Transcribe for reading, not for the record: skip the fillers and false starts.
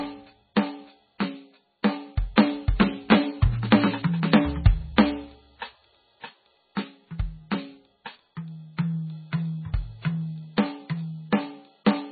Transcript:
(no speech)